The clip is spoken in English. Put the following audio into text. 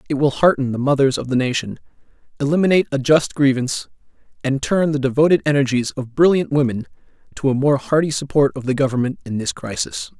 It will hearten the mothers of the nation, eliminate a just grievance, and turn the devoted energies of brilliant women to a more hearty support of the government in this crisis.